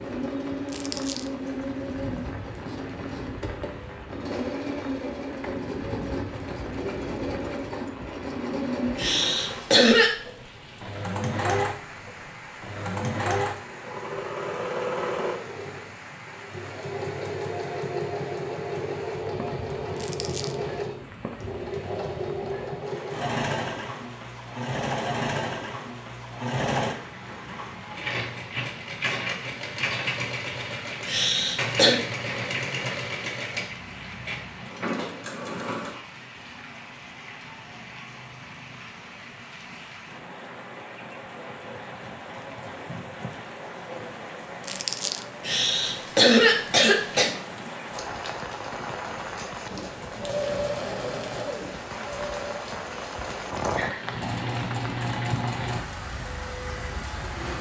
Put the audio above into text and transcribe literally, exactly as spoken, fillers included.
(no speech)